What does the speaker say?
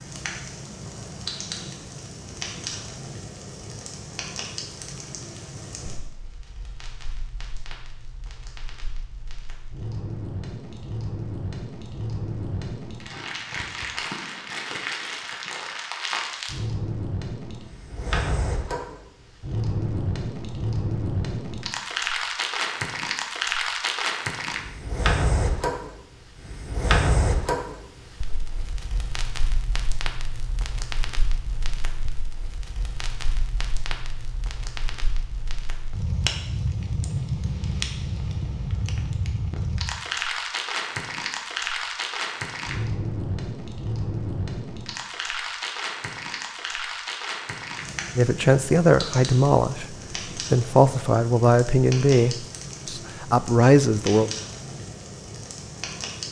If it chance the other I demolish, then falsified will thy opinion be. Uprises the world.